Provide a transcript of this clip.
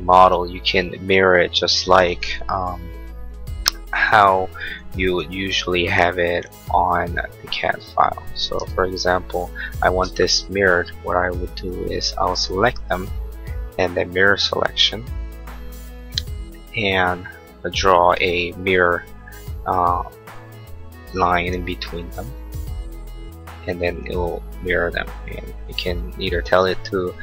model, you can mirror it just like how you would usually have it on the CAD file. So for example, I want this mirrored. What I would do is I'll select them and then mirror selection, and draw a mirror line in between them, and then it will mirror them. And you can either tell it to